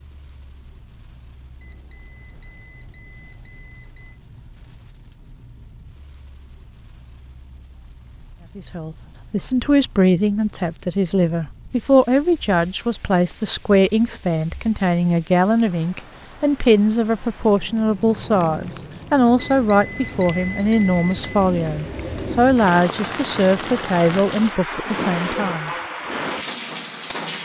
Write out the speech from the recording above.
His health, listened to his breathing and tapped at his liver. Before every judge was placed the square inkstand containing a gallon of ink and pens of a proportionable size, and also right before him an enormous folio, so large as to serve for table and book at the same time.